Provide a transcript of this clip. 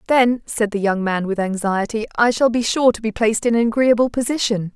"Then," said the young man with anxiety, "I shall be sure to be placed in an agreeable position."